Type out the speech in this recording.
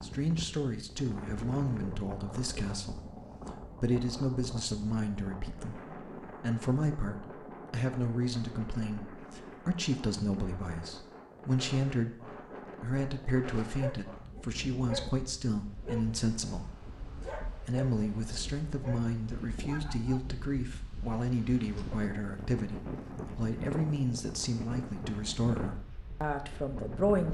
Strange stories, too, have long been told of this castle, but it is no business of mine to repeat them, and for my part, I have no reason to complain. Our chief does nobly by us. When she entered, her aunt appeared to have fainted, for she was quite still and insensible, and Emily, with a strength of mind that refused to yield to grief while any duty required her activity, applied every means that seemed likely to restore her. From the drawing